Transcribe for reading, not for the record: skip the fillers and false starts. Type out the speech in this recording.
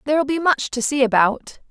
There'll be much to see about.